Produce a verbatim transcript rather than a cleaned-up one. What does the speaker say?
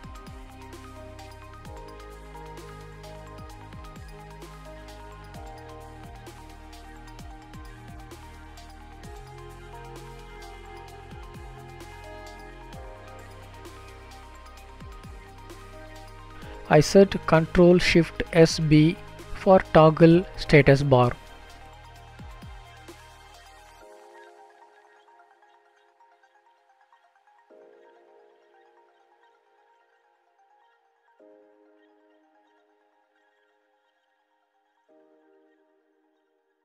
I set control shift S B for toggle status bar.